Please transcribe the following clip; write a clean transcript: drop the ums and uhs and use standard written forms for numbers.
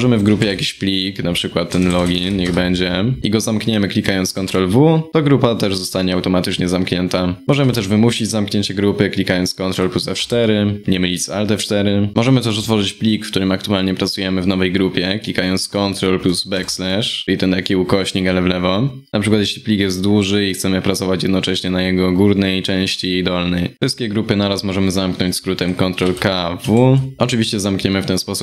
w grupie jakiś plik, na przykład ten login, niech będzie, i go zamkniemy klikając Ctrl+W, to grupa też zostanie automatycznie zamknięta. Możemy też wymusić zamknięcie grupy klikając Ctrl+F4, nie mylić z Alt F4. Możemy też otworzyć plik, w którym aktualnie pracujemy w nowej grupie, klikając Ctrl+\, czyli ten taki ukośnik, ale w lewo. Na przykład jeśli plik jest duży i chcemy pracować jednocześnie na jego górnej części i dolnej. Wszystkie grupy naraz możemy zamknąć skrótem Ctrl+K+W. Oczywiście zamkniemy w ten sposób